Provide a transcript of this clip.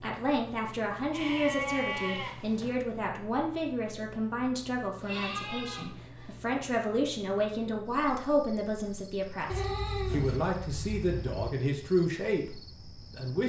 At length, after 100 years of servitude, endured without one vigorous or combined struggle for emancipation, the French Revolution awakened a wild hope in the bosoms of the oppressed. He would like to see the dog in his true shape, and wished